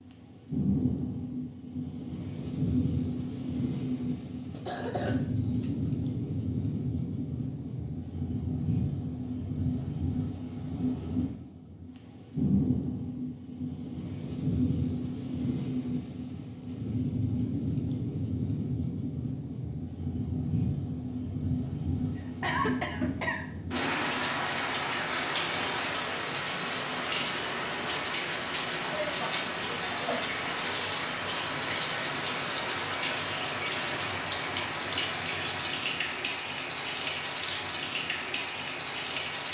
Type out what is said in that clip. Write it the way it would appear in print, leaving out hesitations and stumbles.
(no speech)